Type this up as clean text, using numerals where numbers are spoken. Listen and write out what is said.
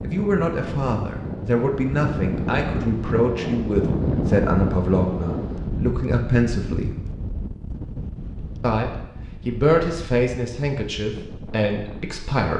"If you were not a father, there would be nothing I could reproach you with," said Anna Pavlovna, looking up pensively. But he buried his face in his handkerchief and expired.